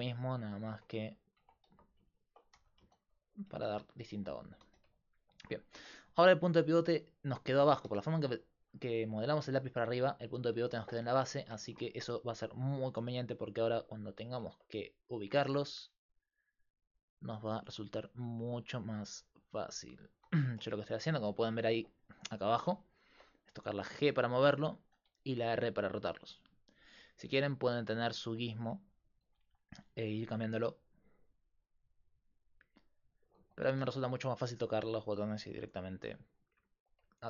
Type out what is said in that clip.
mismo, nada más que para dar distinta onda. Bien, ahora el punto de pivote nos quedó abajo. Por la forma en que modelamos el lápiz para arriba, el punto de pivote nos quedó en la base, así que eso va a ser muy conveniente porque ahora cuando tengamos que ubicarlos nos va a resultar mucho más fácil. Yo lo que estoy haciendo, como pueden ver ahí acá abajo, es tocar la G para moverlo y la R para rotarlos. Si quieren pueden tener su gizmo e ir cambiándolo, pero a mí me resulta mucho más fácil tocar los botones y directamente